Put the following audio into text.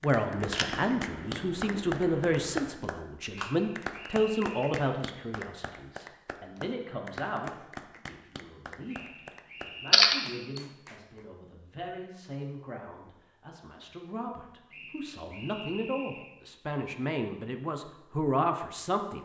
Whereon Mr. Andrews, who seems to have been a very sensible old gentleman, tells him all about his curiosities. And then it comes out, if you will believe it, that Master William has been over the very same ground as Master Robert, who saw nothing at all. The Spanish Main, but it was hurrah for something.